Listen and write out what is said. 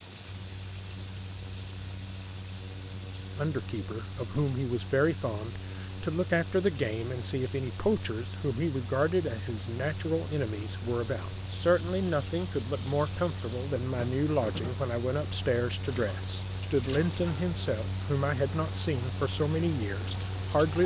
underkeeper, of whom he was very fond, to look after the game and see if any poachers, whom he regarded as his natural enemies, were about. Certainly nothing could look more comfortable than my new lodging when I went upstairs to dress. Stood Linton himself, whom I had not seen for so many years, hardly